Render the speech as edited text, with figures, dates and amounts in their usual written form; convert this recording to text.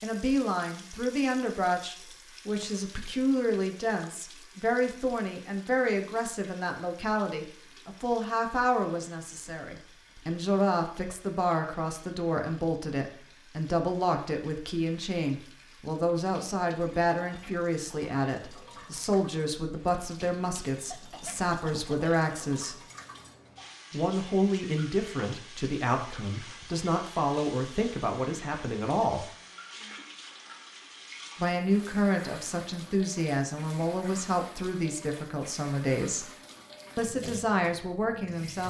in a beeline through the underbrush, which is peculiarly dense, very thorny, and very aggressive in that locality. A full half-hour was necessary. Enjolras fixed the bar across the door and bolted it, and double-locked it with key and chain, while those outside were battering furiously at it, the soldiers with the butts of their muskets, the sappers with their axes. One wholly indifferent to the outcome does not follow or think about what is happening at all. By a new current of such enthusiasm, Romola was helped through these difficult summer days. Illicit desires were working themselves